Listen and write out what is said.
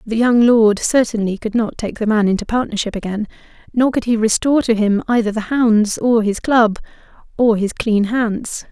The young lord certainly could not take the man into partnership again, nor could he restore to him either the hounds or his club, or his clean hands,